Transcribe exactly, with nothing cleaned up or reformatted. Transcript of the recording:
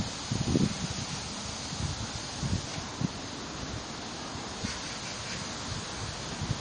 (no speech)